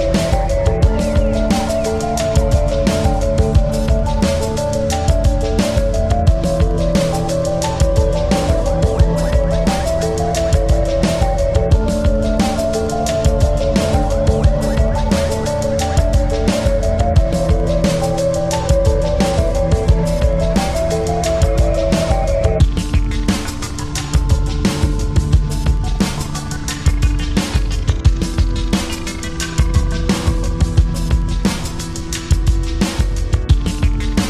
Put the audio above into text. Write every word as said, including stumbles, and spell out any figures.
(no speech)